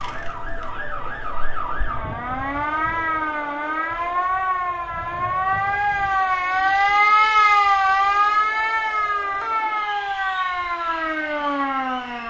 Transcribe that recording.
(no speech)